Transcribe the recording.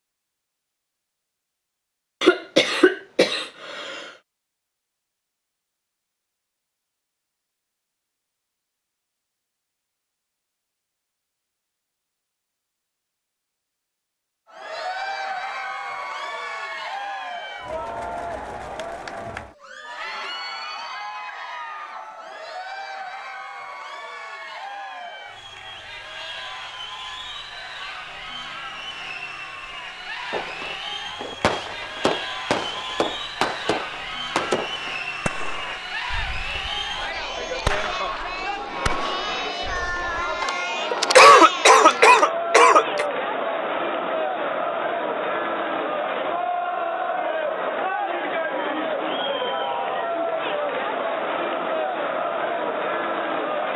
(no speech)